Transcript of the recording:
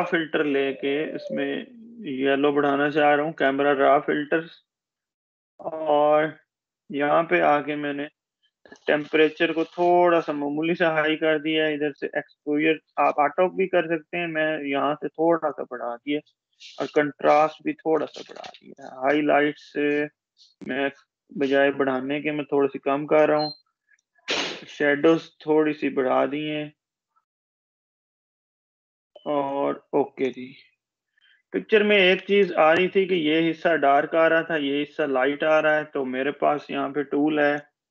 Filter लेके इसमें yellow बढ़ाना चाह रहा हूँ, कैमरा रॉ फिल्टर्स, और यहाँ पे आके मैंने टेम्परेचर को थोड़ा सा मामूली सा हाई कर दिया है। इधर से एक्सपोजर आप ऑटो भी कर सकते हैं, मैं यहाँ से थोड़ा सा बढ़ा दिया और कंट्रास्ट भी थोड़ा सा बढ़ा दिया। हाईलाइट से मैं बजाय बढ़ाने के मैं थोड़ी सी कम कर रहा हूँ, शेडोज थोड़ी सी बढ़ा दी हैं, और ओके जी। पिक्चर में एक चीज आ रही थी कि ये हिस्सा डार्क आ रहा था, ये हिस्सा लाइट आ रहा है, तो मेरे पास यहाँ पे टूल है